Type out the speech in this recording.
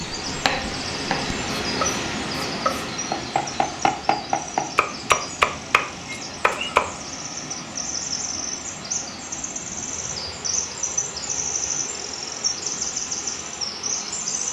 (no speech)